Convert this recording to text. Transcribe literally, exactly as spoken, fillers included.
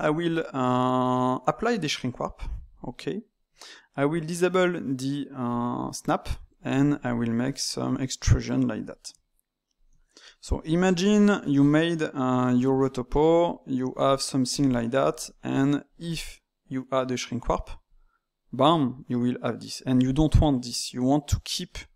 I will uh, apply the shrink warp. Okay. I will disable the uh, snap, and I will make some extrusion like that. So imagine you made uh, your rotopo, you have something like that, and if you add a shrink warp, bam, you will have this. And you don't want this. You want to keep